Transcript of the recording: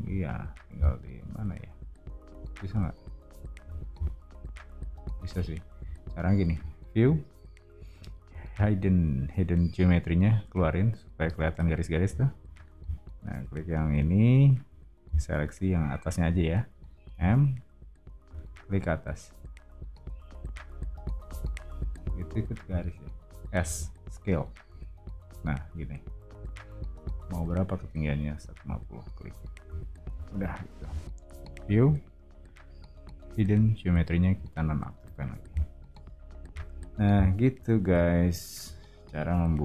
Iya, tinggal di mana ya? Bisa nggak? Bisa sih. Sekarang gini, view hidden geometrinya keluarin supaya kelihatan garis-garis tuh. Nah, klik yang ini, seleksi yang atasnya aja ya. Klik ke atas. Itu ikut garis ya. S scale. Nah, gini. Mau berapa ketinggiannya? 150. Klik. Udah gitu. View hidden geometrinya kita nonaktifkan lagi. Nah, gitu guys cara membuat